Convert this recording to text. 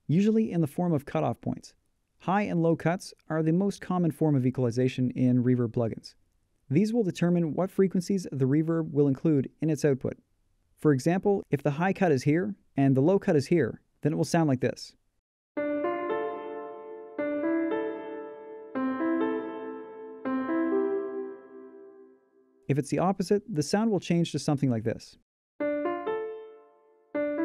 usually in the form of cutoff points. High and low cuts are the most common form of equalization in reverb plugins. These will determine what frequencies the reverb will include in its output. For example, if the high cut is here and the low cut is here, then it will sound like this. If it's the opposite, the sound will change to something like this.